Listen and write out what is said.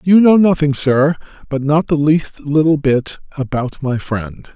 You know nothing, sir, but not the least little bit about my friend.